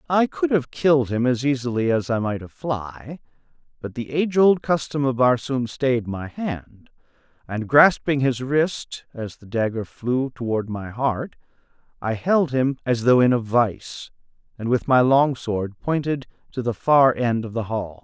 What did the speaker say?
I could have killed him as easily as I might a fly, but the age-old custom of Barsoom stayed my hand, and grasping his wrist as the dagger flew toward my heart, I held him as though in a vice, and with my longsword pointed to the far end of the hall.